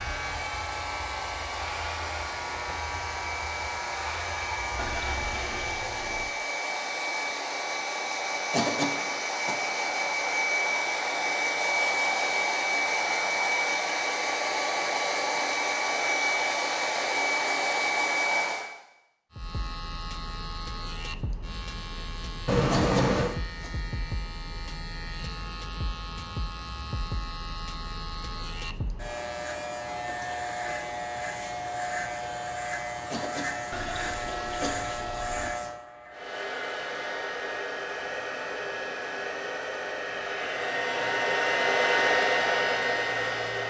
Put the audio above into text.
(no speech)